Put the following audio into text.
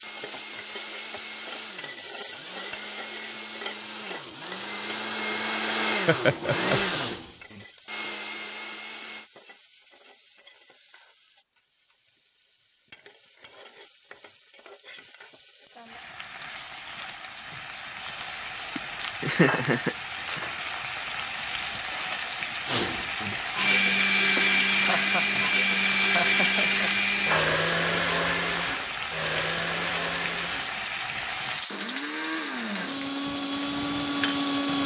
(no speech)